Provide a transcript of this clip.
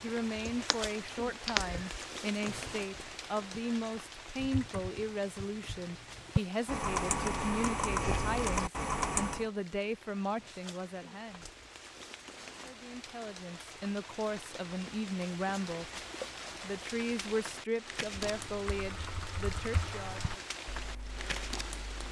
He remained for a short time in a state of the most painful irresolution. He hesitated to communicate the tidings until the day for marching was at hand. He heard the intelligence in the course of an evening ramble. The trees were stripped of their foliage, the churchyard